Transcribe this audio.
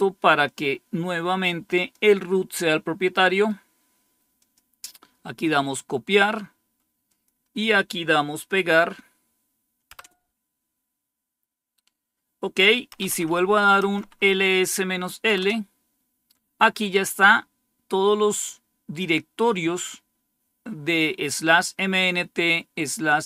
esto para que nuevamente el root sea el propietario. Aquí damos copiar y aquí damos pegar. Ok, y si vuelvo a dar un ls-l, aquí ya está todos los directorios de /mnt/